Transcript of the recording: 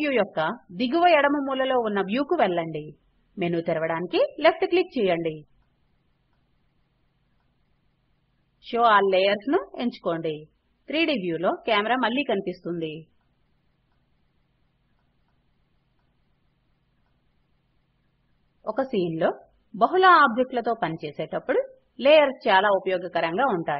View యొక్క దిగువ ఎడమ మూలలో ఉన్న వ్యూకు వెళ్ళండి. మెనూ తెరవడానికి లెఫ్ట్ క్లిక్ చేయండి. షో ఆల్ లేయర్స్ ను ఎంచుకోండి. 3D వ్యూలో కెమెరా మళ్ళీ కనిపిస్తుంది. ఒక సీన్ లో బహుళ ఆబ్జెక్టులతో పనిచేసేటప్పుడు లేయర్స్ చాలా ఉపయోగకరంగా ఉంటాయి.